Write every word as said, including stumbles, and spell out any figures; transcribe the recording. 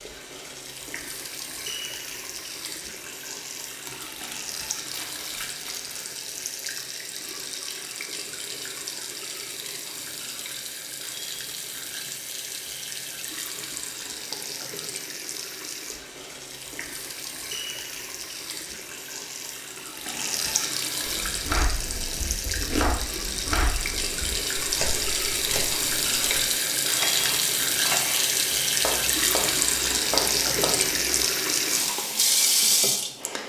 (no speech)